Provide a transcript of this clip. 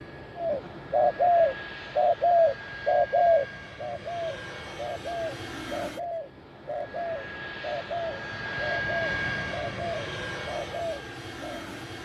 (no speech)